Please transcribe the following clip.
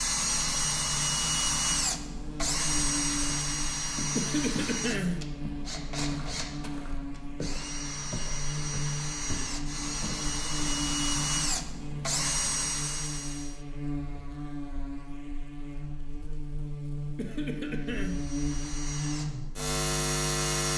(no speech)